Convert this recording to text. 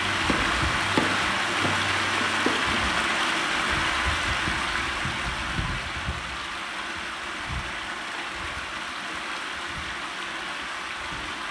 (no speech)